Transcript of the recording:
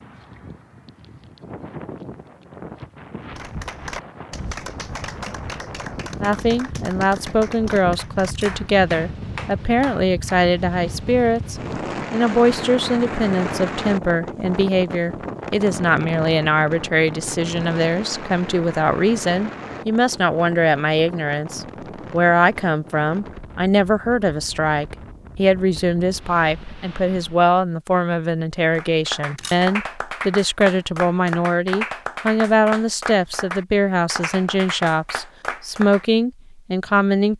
Laughing and loud-spoken girls clustered together, apparently excited to high spirits and a boisterous independence of temper and behavior. It is not merely an arbitrary decision of theirs, come to without reason. You must not wonder at my ignorance. Where I come from, I never heard of a strike. He had resumed his pipe and put his well in the form of an interrogation. Men, the discreditable minority, hung about on the steps of the beer houses and gin shops, smoking and commenting